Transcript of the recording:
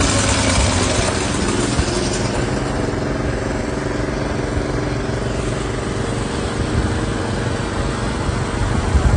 (no speech)